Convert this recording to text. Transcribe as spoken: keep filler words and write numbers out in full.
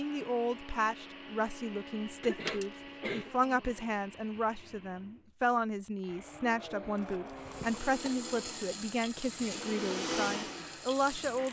Seeing the old, patched, rusty looking, stiff boots, he flung up his hands and rushed to them, fell on his knees, snatched up one boot, and pressing his lips to it, began kissing it greedily, crying, "Elisha, old